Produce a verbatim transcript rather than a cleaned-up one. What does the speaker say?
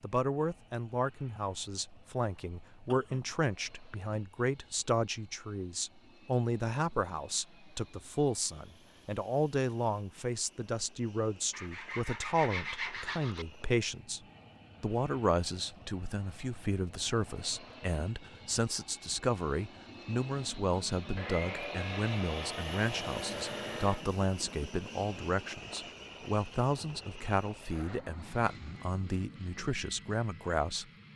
The Butterworth and Larkin houses flanking were entrenched behind great stodgy trees. Only the Happer house took the full sun, and all day long faced the dusty road street with a tolerant, kindly patience. The water rises to within a few feet of the surface, and, since its discovery, numerous wells have been dug and windmills and ranch houses dot the landscape in all directions, while thousands of cattle feed and fatten on the nutritious gramma grass.